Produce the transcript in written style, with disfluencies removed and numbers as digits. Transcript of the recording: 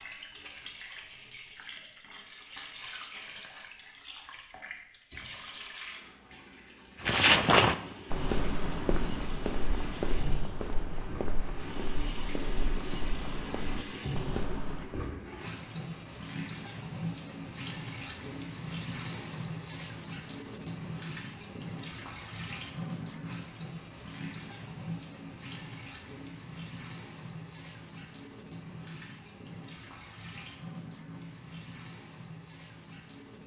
(no speech)